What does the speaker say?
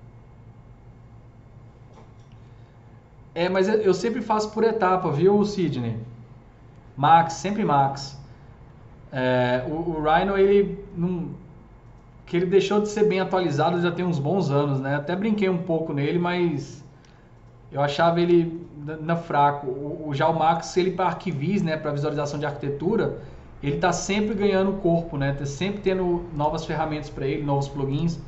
Mas eu sempre faço por etapa, viu, Sidney? Max, sempre max. O Rhino, ele deixou de ser bem atualizado já tem uns bons anos, né? Até brinquei um pouco nele, mas eu achava ele fraco. Já o Max, ele para arquivis, né, para visualização de arquitetura, ele está sempre ganhando corpo, né? Tá sempre tendo novas ferramentas para ele, novos plugins.